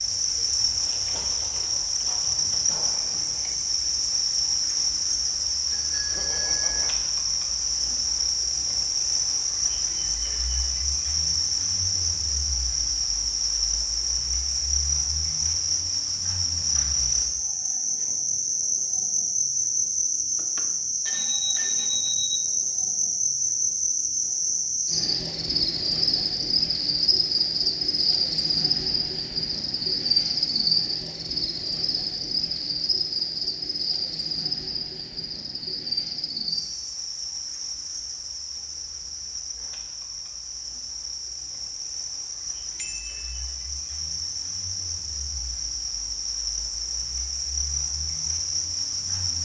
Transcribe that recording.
(no speech)